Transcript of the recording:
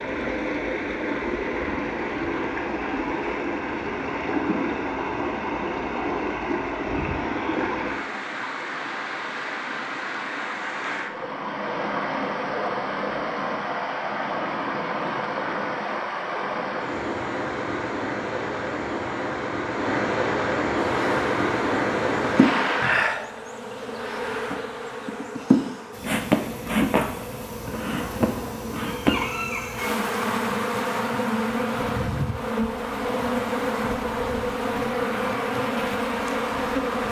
(no speech)